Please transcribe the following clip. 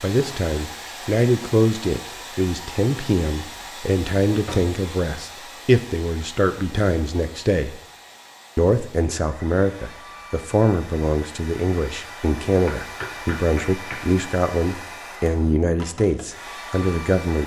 By this time, night had closed in. It was 10 p.m. and time to think of rest, if they were to start betimes next day. North and South America. The former belongs to the English in Canada, New Brunswick, New Scotland, and the United States, under the government